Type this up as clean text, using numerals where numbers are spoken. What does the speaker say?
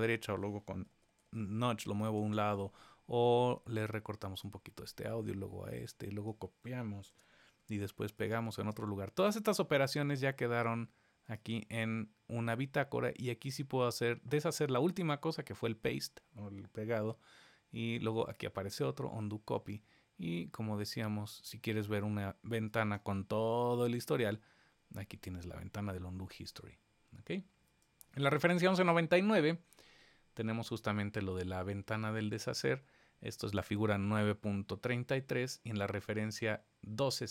derecha o luego con Notch lo muevo a un lado o le recortamos un poquito este audio, luego a este y luego copiamos y después pegamos en otro lugar. Todas estas operaciones ya quedaron aquí en una bitácora y aquí sí puedo deshacer la última cosa que fue el paste o el pegado y luego aquí aparece otro undo copy y como decíamos, si quieres ver una ventana con todo el historial, aquí tienes la ventana del undo history. ¿Okay? En la referencia 1199 tenemos justamente lo de la ventana del deshacer. Esto es la figura 9.33 y en la referencia